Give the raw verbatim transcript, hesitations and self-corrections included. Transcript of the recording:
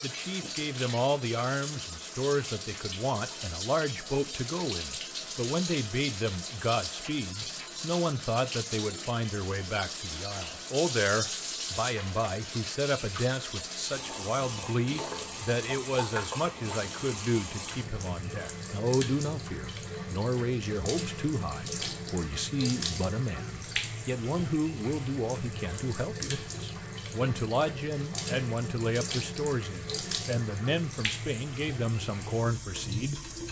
The chief gave them all the arms and stores that they could want and a large boat to go in. But when they bade them Godspeed, no one thought that they would find their way back to the isle. Old Ere, by and by, he set up a dance with such wild glee that it was as much as I could do to keep him on deck. "Oh, do not fear, nor raise your hopes too high, for you see but a man, yet one who will do all he can to help you. One to lodge in, and one to lay up their stores in. And the men from Spain gave them some corn for seed,